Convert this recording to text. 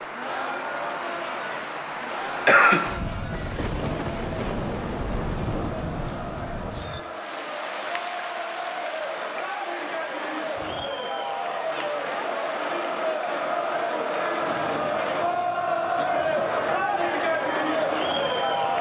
(no speech)